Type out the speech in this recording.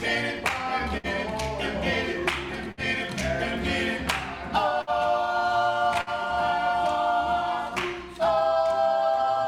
(no speech)